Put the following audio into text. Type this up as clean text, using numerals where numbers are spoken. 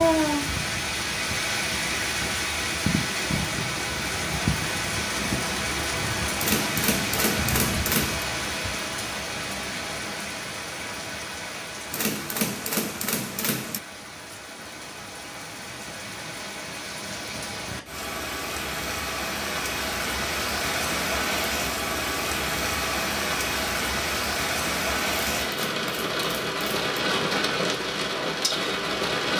(no speech)